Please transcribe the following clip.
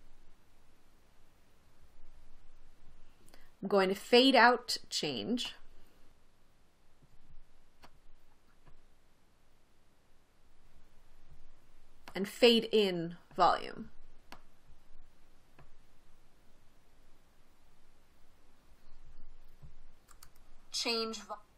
I'm going to fade out change. And fade in volume. Change